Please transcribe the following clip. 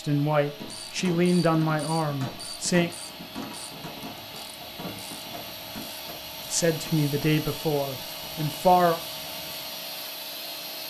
in white. She leaned on my arm, said to me the day before, and far